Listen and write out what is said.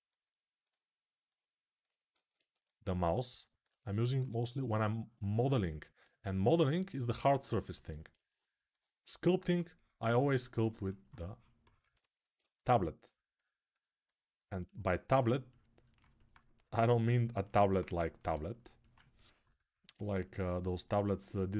the mouse. I'm using mostly when I'm modeling, and modeling is the hard surface thing. Sculpting, I always sculpt with the tablet. And by tablet, I don't mean a tablet like tablet. Like those tablets